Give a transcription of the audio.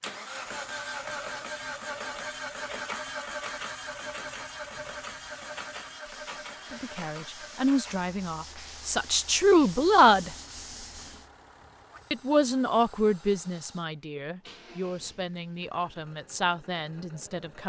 The carriage and was driving off. Such true blood! It was an awkward business, my dear. You're spending the autumn at Southend instead of